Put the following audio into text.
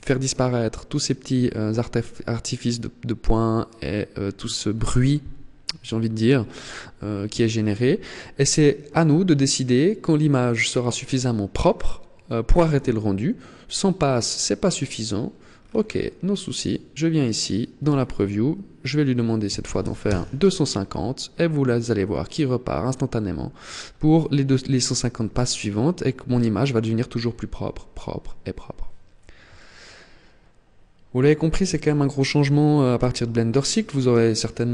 faire disparaître tous ces petits artifices de points et tout ce bruit, j'ai envie de dire, qui est généré. Et c'est à nous de décider quand l'image sera suffisamment propre pour arrêter le rendu. Sans passe, c'est pas suffisant. Ok, no souci, je viens ici, dans la preview, je vais lui demander cette fois d'en faire 250, et vous allez voir qu'il repart instantanément pour les 150 passes suivantes, et que mon image va devenir toujours plus propre, propre et propre. Vous l'avez compris, c'est quand même un gros changement à partir de Blender Cycle. Vous aurez certainement